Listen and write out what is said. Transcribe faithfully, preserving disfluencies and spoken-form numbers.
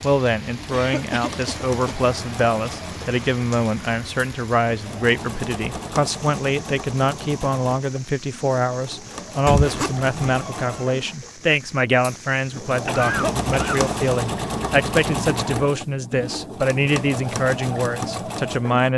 Well then, in throwing out this overplus of ballast, at a given moment I am certain to rise with great rapidity. Consequently, they could not keep on longer than fifty-four hours, and all this with a mathematical calculation. Thanks, my gallant friends, replied the doctor, with much real feeling. I expected such devotion as this, but I needed these encouraging words. Such a mind